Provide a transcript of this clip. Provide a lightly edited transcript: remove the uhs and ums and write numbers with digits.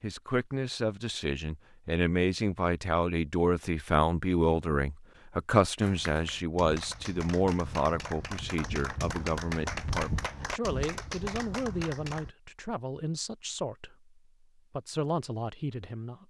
His quickness of decision and amazing vitality Dorothy found bewildering, accustomed as she was to the more methodical procedure of a government department. Surely it is unworthy of a knight to travel in such sort. But Sir Launcelot heeded him not.